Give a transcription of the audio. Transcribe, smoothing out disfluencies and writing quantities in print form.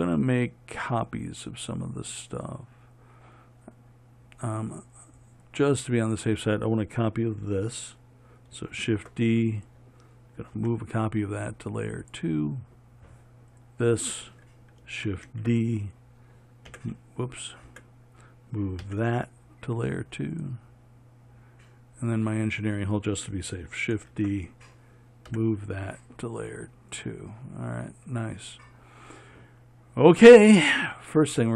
I'm going to make copies of some of this stuff. Just to be on the safe side, I want a copy of this. So Shift D, I'm going to move a copy of that to layer 2. This, Shift D, whoops, move that to layer 2. And then my engineering hull, just to be safe, Shift D, move that to layer 2. All right, nice. Okay, first thing